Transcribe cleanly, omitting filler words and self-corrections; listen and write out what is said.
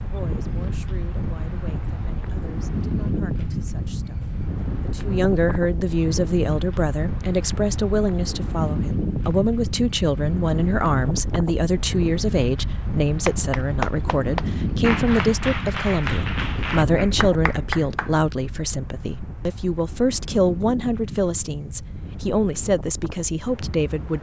boys, more shrewd and wide awake than many others, did not hearken to such stuff. The two younger heard the views of the elder brother, and expressed a willingness to follow him. A woman with 2 children, one in her arms, and the other 2 years of age, names, etc., not recorded, came from the District of Columbia. Mother and children appealed loudly for sympathy. "If you will first kill 100 Philistines." He only said this because he hoped David would